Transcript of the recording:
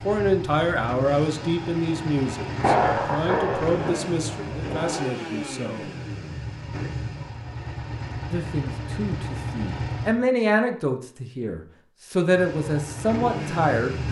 For an entire hour I was deep in these musings, trying to probe this mystery that fascinated me so. Other things too to see, and many anecdotes to hear, so that it was a somewhat tired